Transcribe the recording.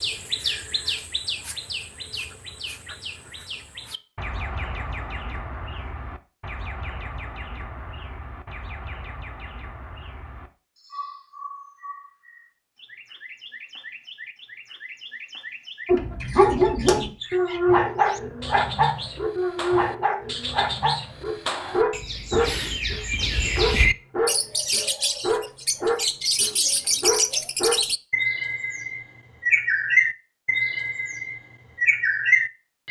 (no speech)